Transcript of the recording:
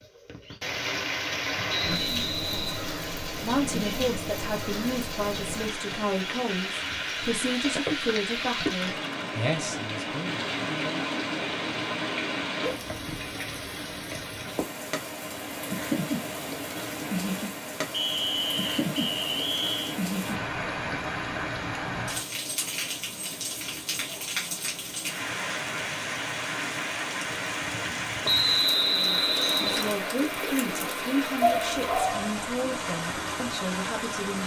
Mounting a horse that had been used by the Smiths to carry coals, proceeded to the field of battle. Yes, it was good. Great fleet of 300 ships coming towards them, each inhabited in